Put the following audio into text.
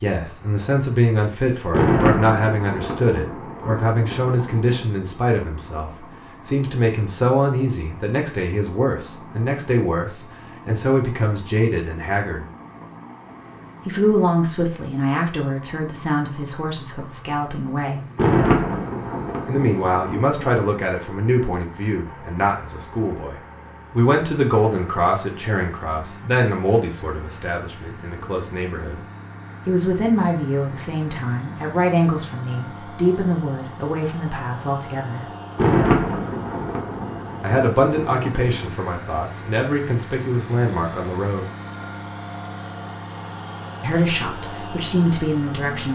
Yes, in the sense of being unfit for it, or of not having understood it, or of having shown his condition in spite of himself, seems to make him so uneasy that next day he is worse, and next day worse, and so he becomes jaded and haggard. He flew along swiftly, and I afterwards heard the sound of his horse's hoofs galloping away. In the meanwhile, you must try to look at it from a new point of view, and not as a schoolboy. We went to the Golden Cross at Charing Cross, then a mouldy sort of establishment in a close neighborhood. He was within my view at the same time, at right angles from me, deep in the wood, away from the paths altogether. I had abundant occupation for my thoughts in every conspicuous landmark on the road. I heard a shot, which seemed to be in the direction